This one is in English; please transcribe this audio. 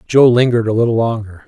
Joe lingered a little longer.